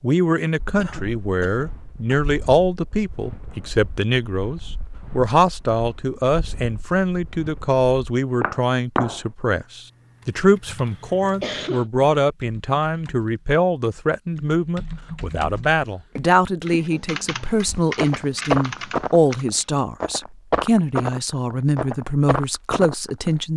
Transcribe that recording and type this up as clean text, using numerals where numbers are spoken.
We were in a country where nearly all the people, except the Negroes, were hostile to us and friendly to the cause we were trying to suppress. The troops from Corinth were brought up in time to repel the threatened movement without a battle. Undoubtedly, he takes a personal interest in all his stars. Kennedy, I saw, remembered the promoter's close attention